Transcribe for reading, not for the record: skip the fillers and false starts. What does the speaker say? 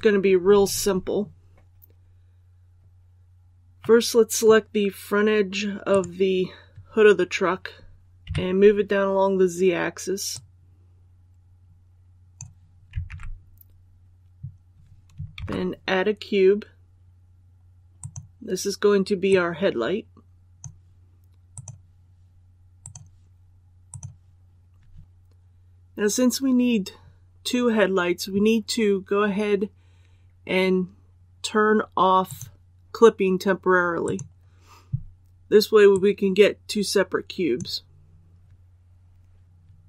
going to be real simple. First, let's select the front edge of the hood of the truck and move it down along the Z-axis. Then add a cube. This is going to be our headlight. Now, since we need 2 headlights, we need to go ahead and turn off clipping temporarily. This way we can get 2 separate cubes.